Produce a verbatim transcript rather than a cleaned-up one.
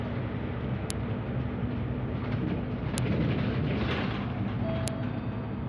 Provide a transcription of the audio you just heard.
(no speech)